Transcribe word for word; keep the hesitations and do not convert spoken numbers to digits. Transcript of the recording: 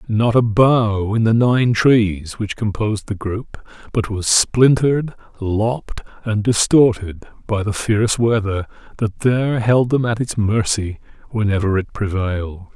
Not a bough in the nine trees which composed the group, but was splintered, lopped, and distorted by the fierce weather that there held them at its mercy whenever it prevailed.